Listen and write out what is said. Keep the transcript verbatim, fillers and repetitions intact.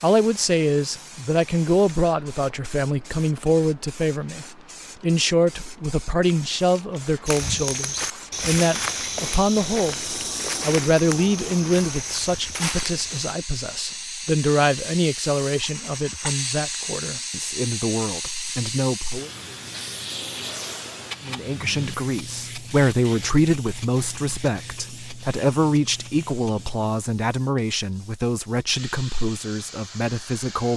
All I would say is that I can go abroad without your family coming forward to favor me. In short, with a parting shove of their cold shoulders. And that, upon the whole, I would rather leave England with such impetus as I possess, than derive any acceleration of it from that quarter. In the world, and no poet in ancient Greece, where they were treated with most respect, had ever reached equal applause and admiration with those wretched composers of metaphysical